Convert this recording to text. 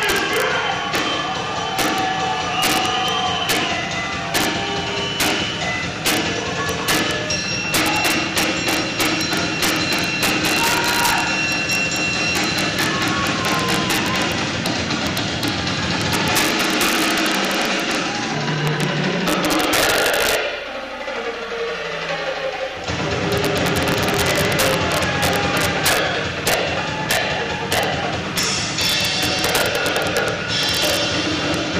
(no speech)